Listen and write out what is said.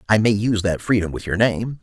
I may use that freedom with your name,